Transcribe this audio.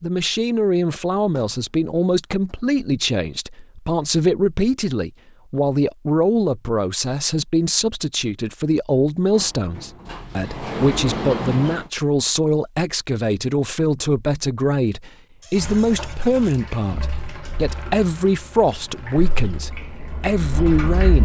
The machinery in flour mills has been almost completely changed, parts of it repeatedly, while the roller process has been substituted for the old millstones, which is but the natural soil excavated or filled to a better grade, is the most permanent part. Yet every frost weakens, every rain